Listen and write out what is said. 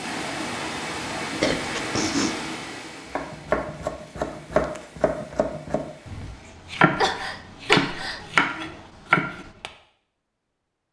(no speech)